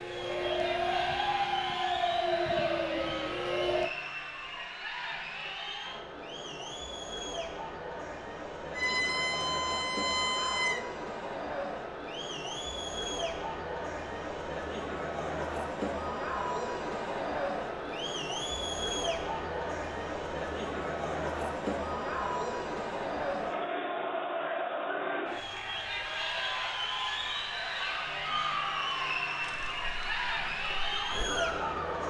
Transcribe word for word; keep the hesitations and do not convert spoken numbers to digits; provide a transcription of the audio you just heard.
(no speech)